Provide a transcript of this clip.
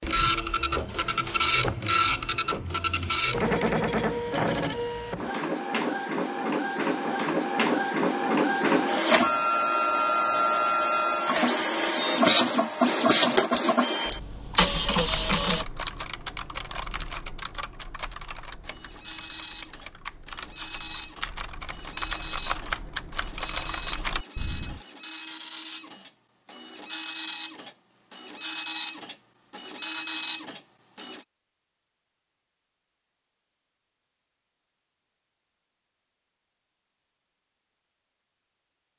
(no speech)